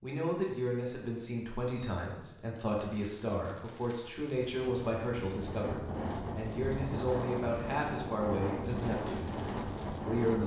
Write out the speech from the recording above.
We know that Uranus had been seen 20 times and thought to be a star before its true nature was by Herschel discovered, and Uranus is only about half as far away as Neptune. We are in the